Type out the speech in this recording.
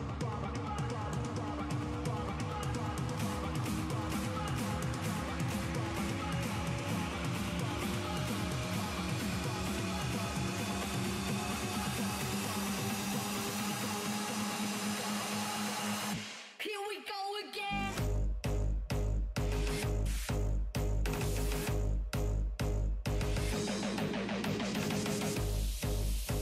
(no speech)